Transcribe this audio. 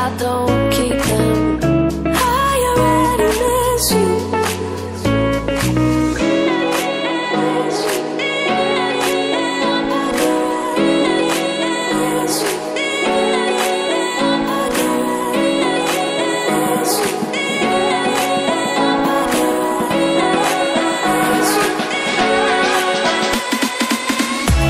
I don't keep them. I already miss you.